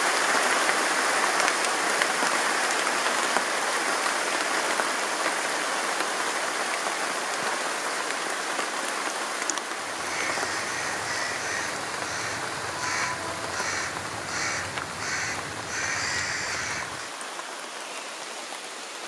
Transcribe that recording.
(no speech)